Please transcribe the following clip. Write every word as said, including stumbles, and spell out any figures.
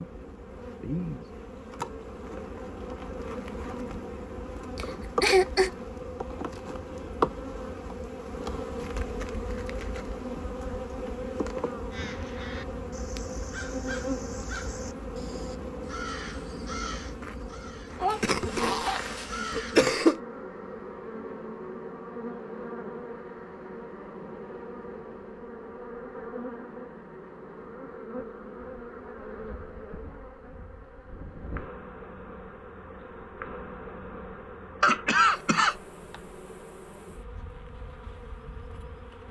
(no speech)